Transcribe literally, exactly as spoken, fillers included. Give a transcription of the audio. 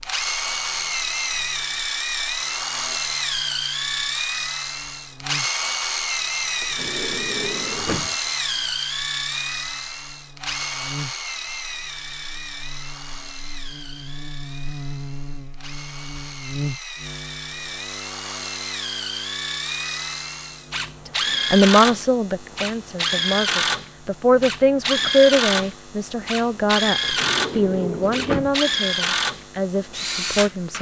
And the monosyllabic answers of Margaret. Before the things were cleared away, Mister Hale got up. He leaned one hand on the table, as if to support himself.